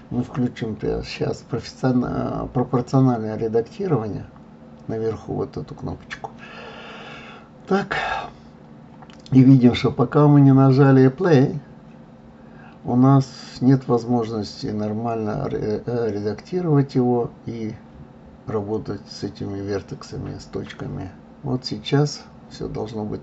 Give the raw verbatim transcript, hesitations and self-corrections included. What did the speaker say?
Мы включим сейчас пропорциональное редактирование. Наверху вот эту кнопочку. Так. И видим, что пока мы не нажали play, у нас нет возможности нормально редактировать его и работать с этими вертексами, с точками. Вот сейчас все должно быть